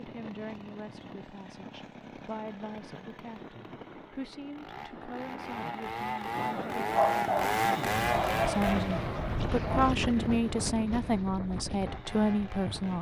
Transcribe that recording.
him during the rest of the passage, by advice of the captain, who seemed to coincide with me, but cautioned me to say nothing on this head to any person